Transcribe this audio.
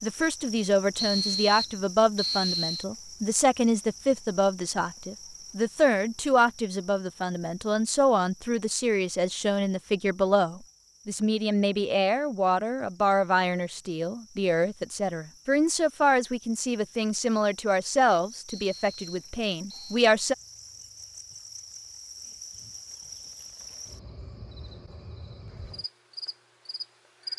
The first of these overtones is the octave above the fundamental. The second is the fifth above this octave. The third, 2 octaves above the fundamental, and so on through the series as shown in the figure below. This medium may be air, water, a bar of iron or steel, the earth, etc. For insofar as we conceive a thing similar to ourselves to be affected with pain, we ourselves